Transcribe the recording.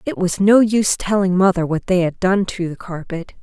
It was no use telling Mother what they had done to the carpet.